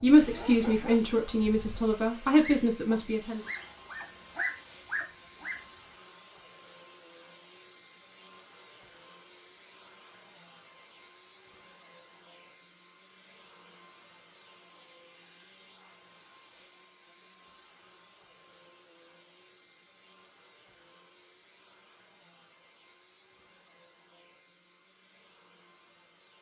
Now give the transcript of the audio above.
You must excuse me for interrupting you, Mrs. Tulliver. I have business that must be attended.